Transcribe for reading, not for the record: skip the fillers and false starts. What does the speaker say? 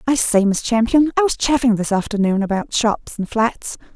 I say, Miss Champion, I was chaffing this afternoon about shops and flats.